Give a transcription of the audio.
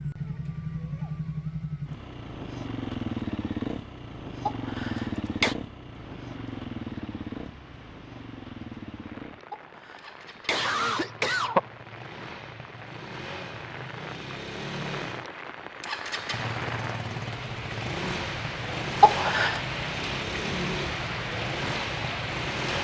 (no speech)